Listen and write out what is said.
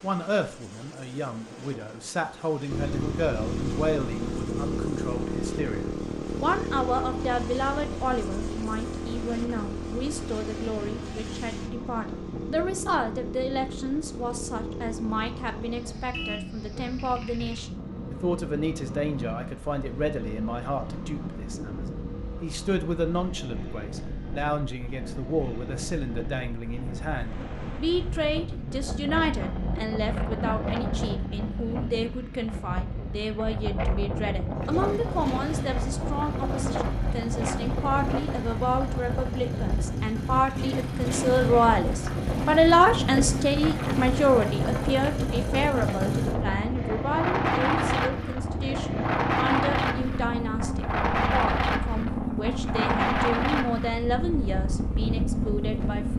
One Earth woman, a young widow, sat holding her little girl and wailing with uncontrolled hysteria. 1 hour of their beloved Oliver might even now restore the glory which had departed. The result of the elections was such as might have been expected from the temper of the nation. The thought of Anita's danger, I could find it readily in my heart to dupe this Amazon. He stood with a nonchalant grace, lounging against the wall with a cylinder dangling in his hand. Betrayed, disunited, and left without any chief in whom they could confide, they were yet to be dreaded. Among the commons there was a strong opposition, consisting partly of avowed republicans and partly of concealed royalists. But a large and steady majority appeared to be favourable to the plan of reviving the old civil constitution under a new dynasty, from which they had during more than 11 years been excluded by